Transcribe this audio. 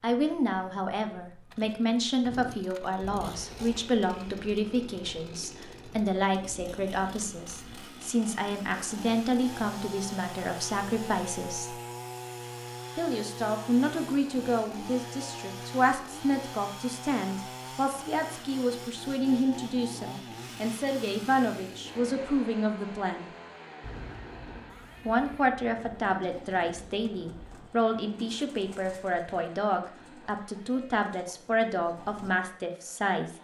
I will now, however, make mention of a few of our laws which belong to purifications and the like sacred offices, since I am accidentally come to this matter of sacrifices. Heliostorp would not agree to go with his district to ask Snetkov to stand, while Sviatsky was persuading him to do so, and Sergei Ivanovich was approving of the plan. 1/4 of a tablet thrice daily, rolled in tissue paper for a toy dog, up to 2 tablets for a dog of mastiff size.